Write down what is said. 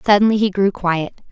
Suddenly he grew quiet.